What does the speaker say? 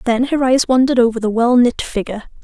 Then Hiraeus wandered over the well-knit figure,